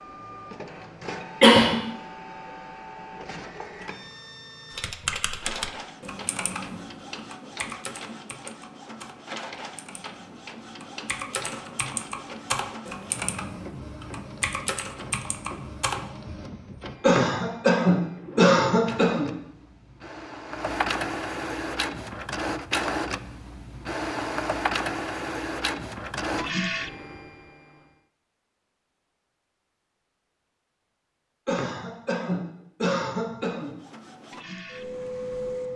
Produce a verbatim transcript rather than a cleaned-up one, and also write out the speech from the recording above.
(no speech)